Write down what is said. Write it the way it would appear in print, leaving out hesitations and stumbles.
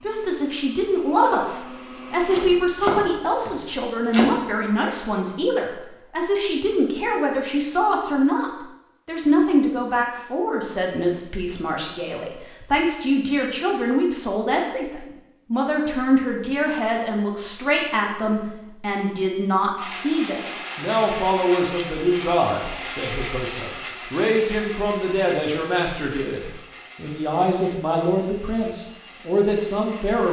Just as if she didn't love us. As if we were somebody else's children and not very nice ones either. As if she didn't care whether she saw us or not. There's nothing to go back for, said Miss Peasemarsh gaily. Thanks to you dear children, we've sold everything. Mother turned her dear head and looked straight at them and did not see them. Now, followers of the new God, said Hokosa, raise him from the dead as your master did. In the eyes of my lord the prince, or that some fairer